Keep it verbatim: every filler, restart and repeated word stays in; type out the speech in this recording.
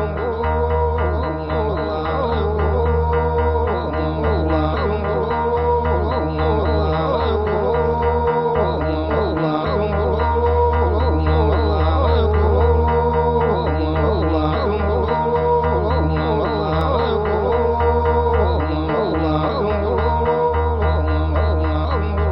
(no speech)